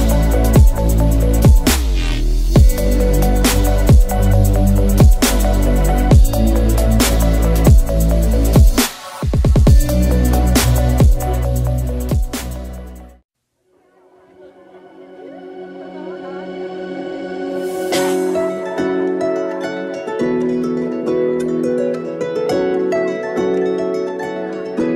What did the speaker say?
(no speech)